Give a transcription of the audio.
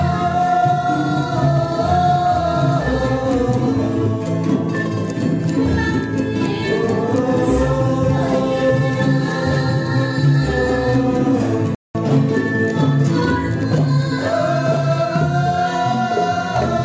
(no speech)